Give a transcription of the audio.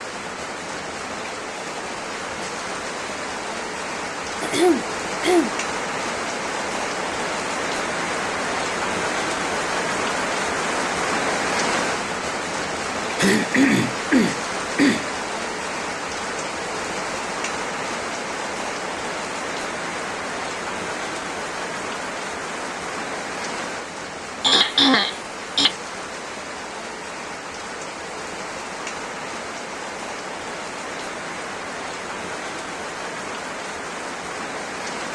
(no speech)